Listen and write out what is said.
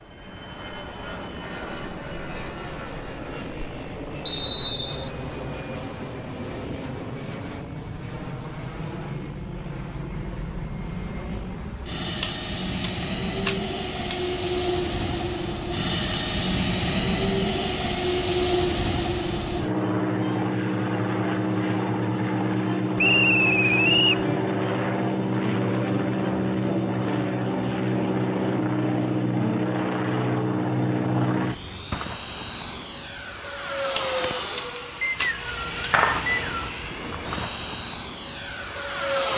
(no speech)